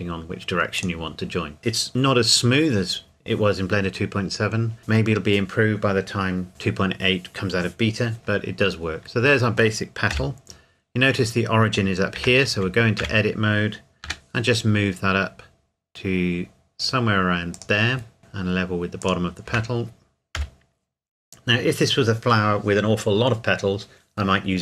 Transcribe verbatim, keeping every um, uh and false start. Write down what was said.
on which direction you want to join. It's not as smooth as it was in Blender two point seven. Maybe it'll be improved by the time two point eight comes out of beta, but it does work. So there's our basic petal. You notice the origin is up here, so we'll go into edit mode and just move that up to somewhere around there and level with the bottom of the petal. Now, if this was a flower with an awful lot of petals, I might use